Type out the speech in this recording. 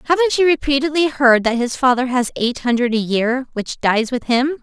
Haven't you repeatedly heard that his father has 800 a year, which dies with him?